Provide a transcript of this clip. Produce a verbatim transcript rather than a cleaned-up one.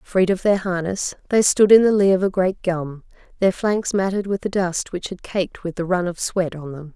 Freed of their harness, they stood in the lee of a great gum, their flanks matted with the dust which had caked with the run of sweat on them.